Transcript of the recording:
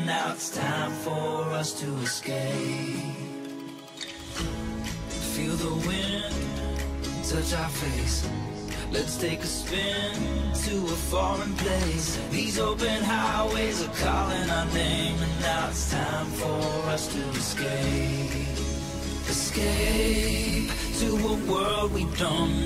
Now it's time for us to escape. Feel the wind touch our face. Let's take a spin to a foreign place. These open highways are calling our name, and now it's time for us to escape. Escape to a world we don't know.